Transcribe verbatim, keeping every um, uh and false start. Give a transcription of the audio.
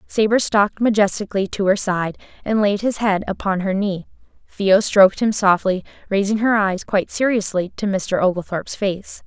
Saber stalked majestically to her side and laid his head upon her knee. Theo stroked him softly, raising her eyes quite seriously to Mister Oglethorpe's face.